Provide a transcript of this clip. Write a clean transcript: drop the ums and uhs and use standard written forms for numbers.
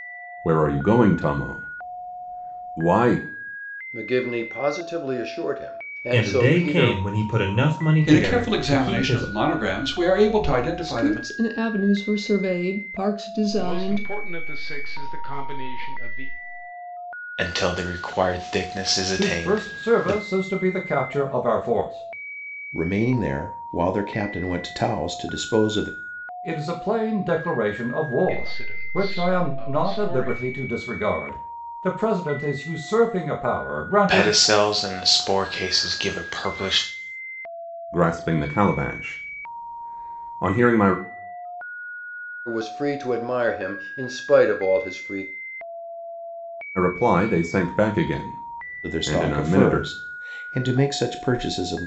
Where are you going, Tomo? Why? McGivney positively assured him. And so the day came when he put enough money together. In a careful examination of the monograms, we are able to identify them. Streets and avenues were surveyed, parks designed. The most important of the 6 is the combination of the... until the required thickness is attained. His first service is to be the capture of our forts. Remaining there while their captain went to Taos to dispose of it. It is a plain declaration of war, which I am not at liberty to disregard. The president is usurping a power granted... Pedicels and the spore cases give a purplish... grasping the calabash. On hearing my... was free to admire him in spite of all his freak. I reply they sank back again, and in a minute, and to make such purchases of